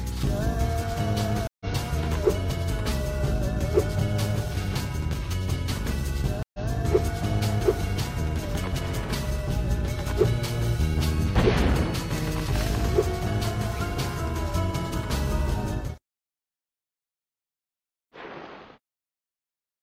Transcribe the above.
(no speech)